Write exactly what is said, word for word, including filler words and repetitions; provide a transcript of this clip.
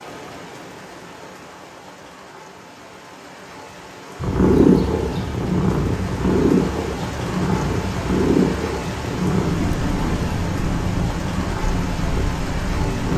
(no speech)